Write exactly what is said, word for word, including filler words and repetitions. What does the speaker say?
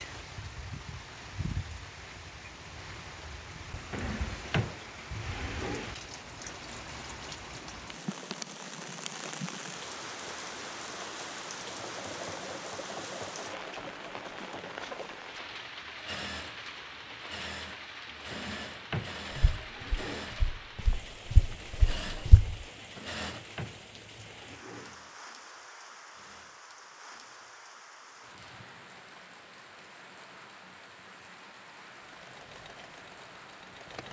(no speech)